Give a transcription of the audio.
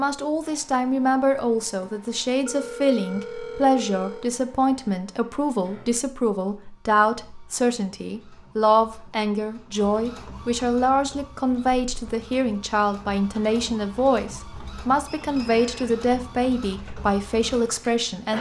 must all this time remember also that the shades of feeling, pleasure, disappointment, approval, disapproval, doubt, certainty, love, anger, joy, which are largely conveyed to the hearing child by intonation of voice, must be conveyed to the deaf baby by facial expression and